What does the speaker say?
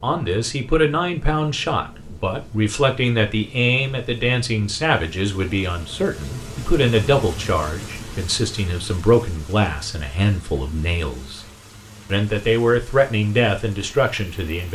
On this he put a 9-pound shot, but, reflecting that the aim at the dancing savages would be uncertain, he put in a double charge, consisting of some broken glass and a handful of nails, and that they were threatening death and destruction to the